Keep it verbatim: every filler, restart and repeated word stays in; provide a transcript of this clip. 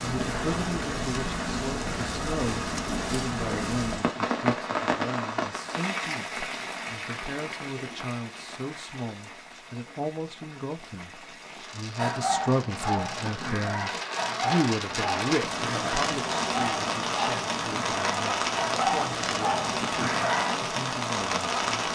The equivalent of the which the slope of the snow given by a wind at the peaks of the ground is so deep, in comparison with a child so small, that it almost engulfed him, and he had to struggle through it half buried. You would have been rich in a public street if you stepped through the night.